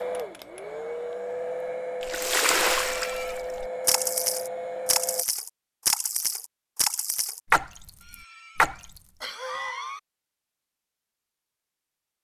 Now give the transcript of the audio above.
(no speech)